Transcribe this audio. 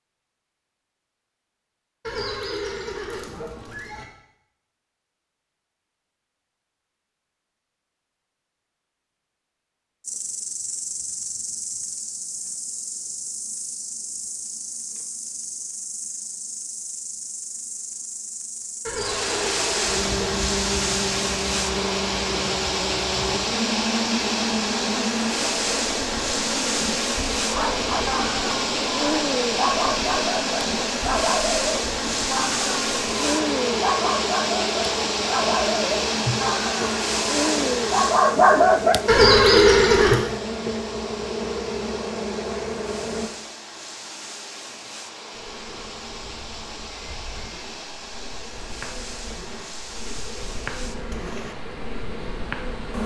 (no speech)